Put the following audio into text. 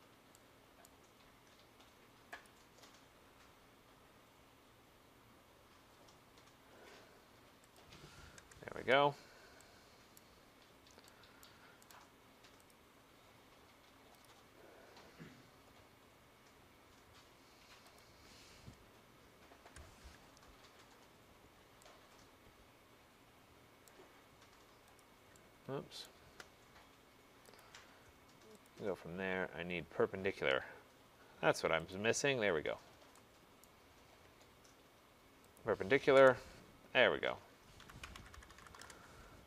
There we go. Oops. Go from there. I need perpendicular. That's what I'm missing. There we go. Perpendicular. There we go.